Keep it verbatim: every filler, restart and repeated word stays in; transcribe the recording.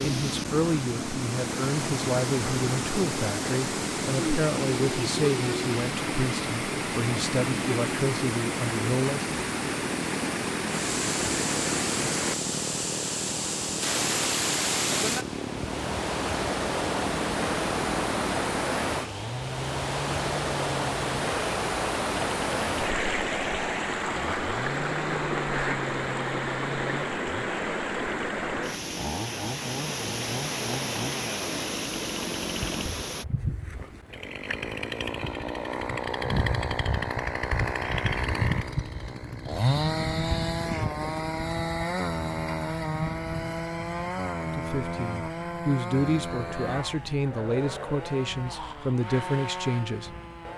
In his early youth, he had earned his livelihood in a tool factory, and apparently with his savings he went to Princeton, where he studied electricity under Nolan. whose duties were to ascertain the latest quotations from the different exchanges.